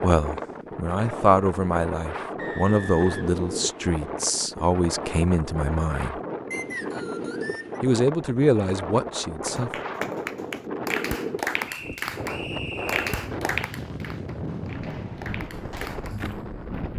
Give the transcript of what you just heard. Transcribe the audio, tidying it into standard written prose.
Well, when I thought over my life, one of those little streets always came into my mind. He was able to realize what she had suffered.